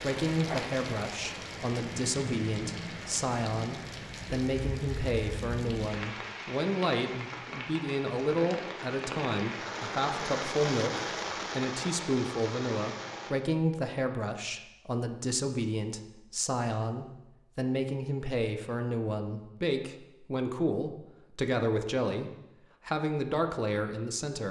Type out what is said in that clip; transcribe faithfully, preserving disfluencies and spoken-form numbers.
breaking the hairbrush on the disobedient Scion, then making him pay for a new one. When light, beat in a little at a time, a half cup full milk, and a teaspoonful vanilla. Breaking the hairbrush on the disobedient Scion, then making him pay for a new one. Bake, when cool, together with jelly, having the dark layer in the center.